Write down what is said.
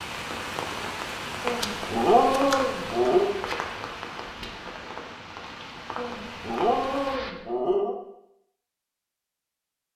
(no speech)